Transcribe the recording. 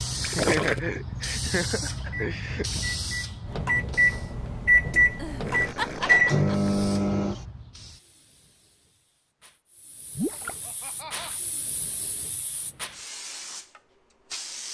(no speech)